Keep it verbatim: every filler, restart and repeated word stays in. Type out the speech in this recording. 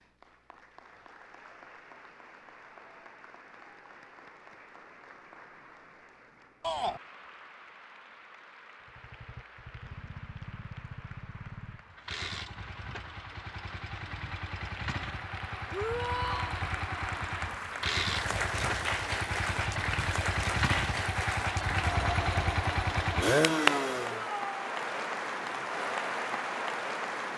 Oh! Yeah.